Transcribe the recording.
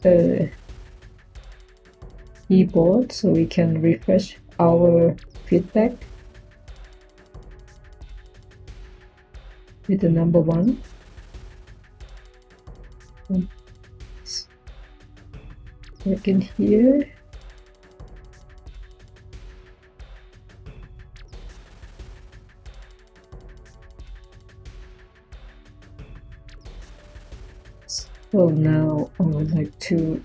keyboard so we can refresh our feedback with the number 1. Click in here. So now I would like to